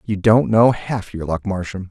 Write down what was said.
You don't know half your luck, Marsham.